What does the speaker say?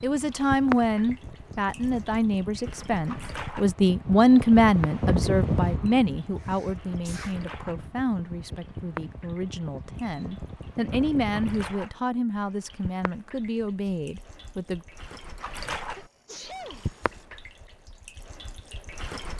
It was a time when, fatten at thy neighbor's expense, was the one commandment observed by many who outwardly maintained a profound respect for the original 10, that any man whose wit taught him how this commandment could be obeyed with the